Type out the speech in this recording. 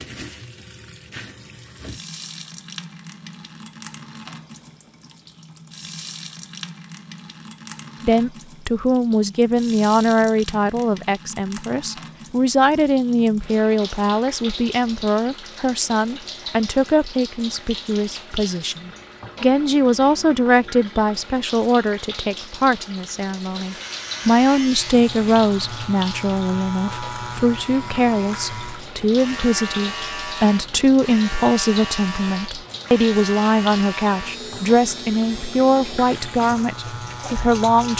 Deng, to whom was given the honorary title of ex-empress, resided in the imperial palace with the emperor, her son, and took up a conspicuous position. Genji was also directed by special order to take part in the ceremony. My own mistake arose, naturally enough, through too careless, too inquisitive, and too impulsive a temperament. The lady was lying on her couch, dressed in a pure white garment, with her long